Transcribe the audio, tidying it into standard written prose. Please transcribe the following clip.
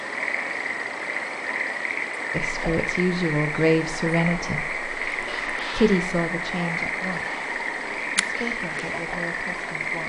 For its usual grave serenity. Kitty saw the change at once and spoke of it with her accustomed warmth.